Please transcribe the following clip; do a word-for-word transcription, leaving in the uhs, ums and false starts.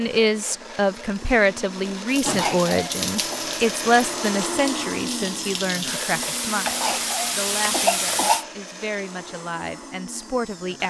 is of comparatively recent origin. It's less than a century since he learned to crack a smile. The laughing gun is very much alive and sportively active.